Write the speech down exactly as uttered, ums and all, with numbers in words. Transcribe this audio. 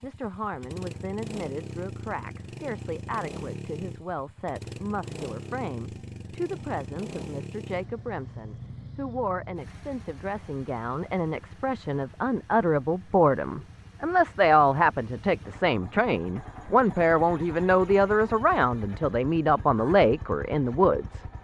Mister Harmon was then admitted through a crack scarcely adequate to his well-set, muscular frame, to the presence of Mister Jacob Remsen, who wore an expensive dressing gown and an expression of unutterable boredom. Unless they all happen to take the same train, one pair won't even know the other is around until they meet up on the lake or in the woods.